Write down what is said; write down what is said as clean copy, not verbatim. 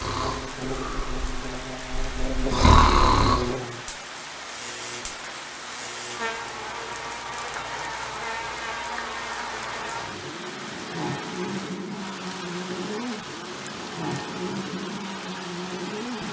(no speech)